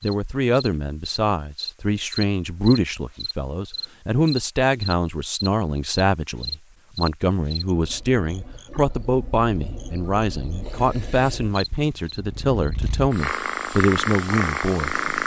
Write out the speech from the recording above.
There were 3 other men besides, 3 strange, brutish-looking fellows, at whom the staghounds were snarling savagely. Montgomery, who was steering, brought the boat by me, and rising, caught and fastened my painter to the tiller to tow me, for there was no room aboard.